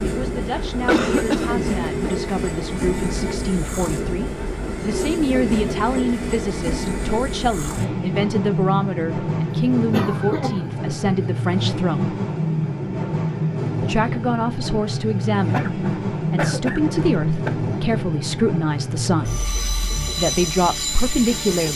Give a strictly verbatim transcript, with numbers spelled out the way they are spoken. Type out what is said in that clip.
It was the Dutch navigator Tasman who discovered this group in sixteen forty-three. The same year, the Italian physicist Torricelli invented the barometer, and King Louis the fourteenth ascended the French throne. The tracker got off his horse to examine it, and stooping to the earth, carefully scrutinized the sign that they dropped perpendicularly